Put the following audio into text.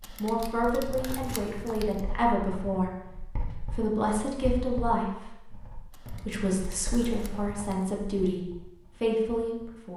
more fervently and gratefully than ever before, for the blessed gift of life, which was the sweeter for a sense of duty faithfully performed.